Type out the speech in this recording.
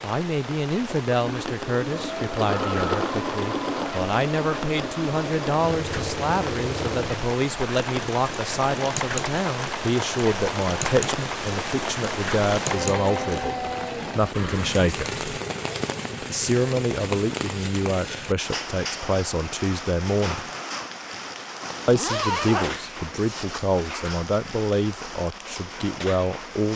"I may be an infidel, Mr. Curtis," replied the other, quickly, "but I never paid $200 to Slattery so that the police would let me block the sidewalks of the town." Be assured that my attachment and affectionate regard is unalterable. Nothing can shake it. The ceremony of electing the new Archbishop takes place on Tuesday morning. The place is the devil's, for dreadful colds, and I don't believe I should get well all